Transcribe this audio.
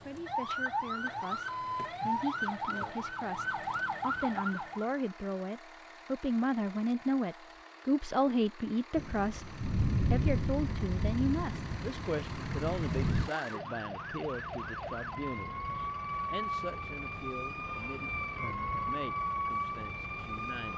Freddy Fisher fairly fussed when he came to eat his crust. Often on the floor he'd throw it, hoping Mother wouldn't know it. Goops all hate to eat the crust. If you're told to, then you must. This question could only be decided by an appeal to the tribunals, and such an appeal the committee determined may circumstances united.